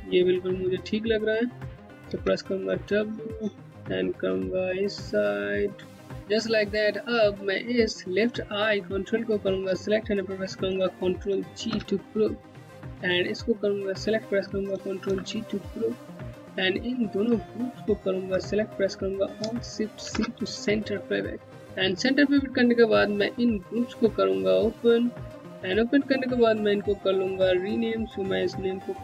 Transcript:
ये बिल्कुल मुझे ठीक लग रहा है। तो प्रेस करूँगा W एंड करूँगा इस साइड जस्ट लाइक दैट। अब मैं इस लेफ्ट आई कंट्रोल को करूँगा सेलेक्ट एंड प्रेस करूँगा Ctrl G to group and इसको करूँगा सेलेक्ट, प्रेस करूँगा Ctrl G to group and in दोनों ग्रुप्स को करूँगा सेलेक्ट, प्रेस करूँगा Alt Shift C to centre pivot and centre pivot करने के बाद मैं इन ग्रुप्स को करूँगा ओपन एंड ओपन करने के बाद मैं इनको कर लूँगा रीनेम। सो मैं इस नेम को